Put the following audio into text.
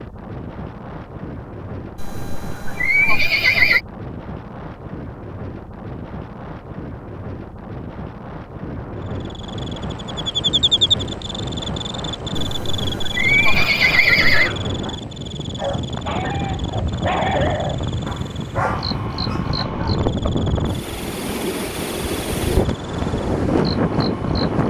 (no speech)